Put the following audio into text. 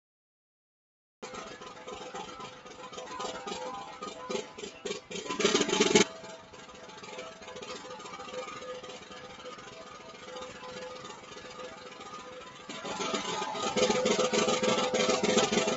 (no speech)